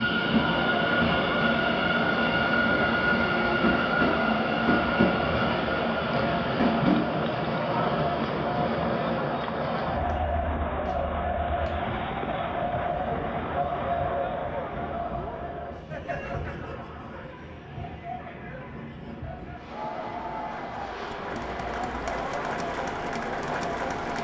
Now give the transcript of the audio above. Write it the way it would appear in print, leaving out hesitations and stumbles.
(no speech)